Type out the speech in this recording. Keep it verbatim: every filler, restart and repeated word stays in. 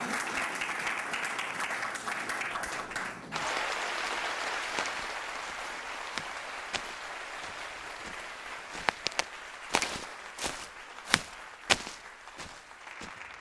(no speech)